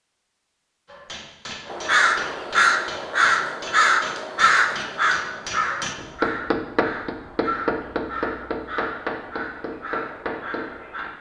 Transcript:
(no speech)